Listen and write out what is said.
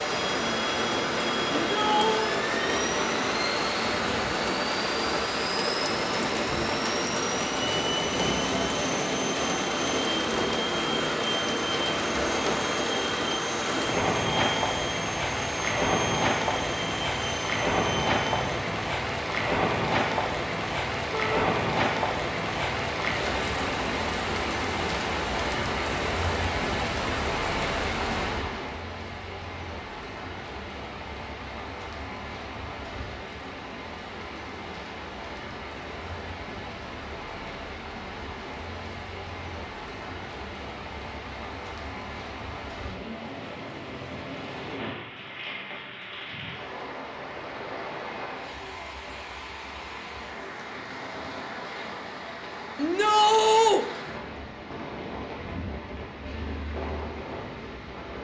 No!